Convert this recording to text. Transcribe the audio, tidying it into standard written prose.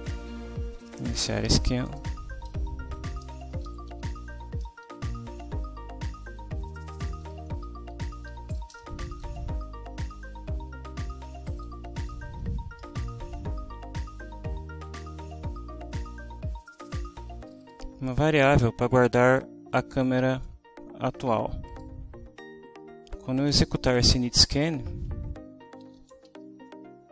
Iniziare rischio. Uma variável para guardar a câmera atual. Quando eu executar esse init scan,